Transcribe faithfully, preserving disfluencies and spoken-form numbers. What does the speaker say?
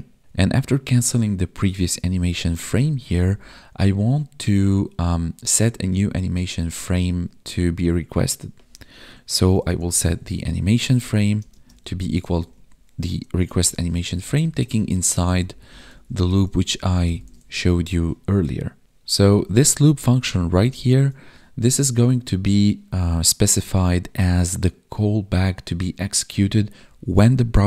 And after canceling the previous animation frame here, I want to um, set a new animation frame to be requested. So I will set the animation frame to be equal to the request animation frame, taking inside the loop which I showed you earlier. So this loop function right here, this is going to be uh, specified as the callback to be executed when the browser